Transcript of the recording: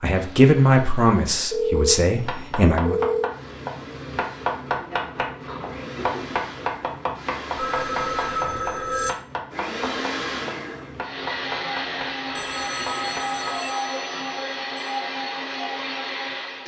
I have given my promise, he would say, and I would...